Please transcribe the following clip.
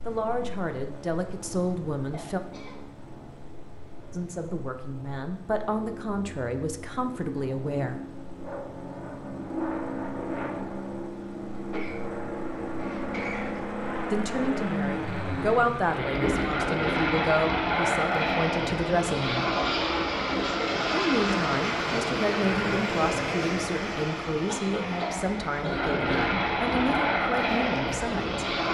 The large-hearted, delicate-souled woman felt the presence of the working man, but on the contrary was comfortably aware. Then turning to Mary, "Go out that way, Miss Marston, if you will go," he said, and pointed to the dressing room. In the meantime, Mr. Redmain had been prosecuting certain inquiries he had some time ago begun, and another quite new besides.